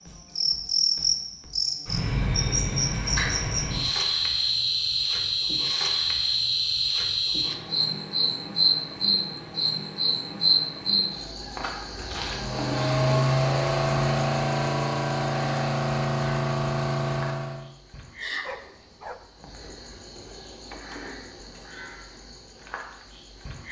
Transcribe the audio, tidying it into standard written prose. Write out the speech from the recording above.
(no speech)